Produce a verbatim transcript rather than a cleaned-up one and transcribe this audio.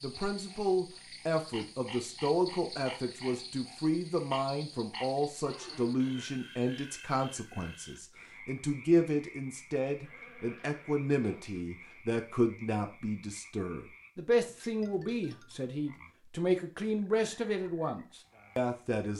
The principal effort of the Stoical ethics was to free the mind from all such delusion and its consequences, and to give it instead an equanimity that could not be disturbed. The best thing will be, said he, to make a clean breast of it at once. That, that is